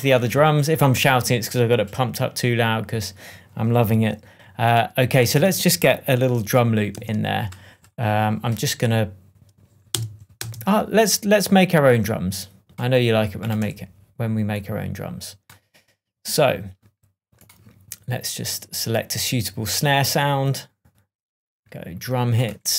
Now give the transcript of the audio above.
the other drums. If I'm shouting, it's because I've got it pumped up too loud because I'm loving it. Okay, so let's just get a little drum loop in there. I'm just gonna let's make our own drums. I know you like it when we make our own drums. So let's just select a suitable snare sound. Go drum hits.